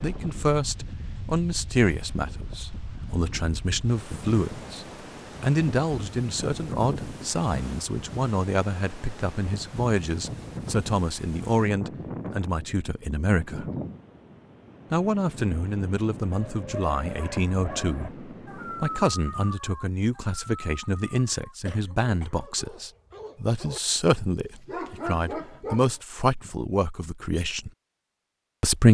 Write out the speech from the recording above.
They conversed on mysterious matters, on the transmission of fluids, and indulged in certain odd signs which one or the other had picked up in his voyages, Sir Thomas in the Orient and my tutor in America. Now one afternoon in the middle of the month of July 1802, my cousin undertook a new classification of the insects in his bandboxes. "That is certainly," he cried, "the most frightful work of the creation." The spring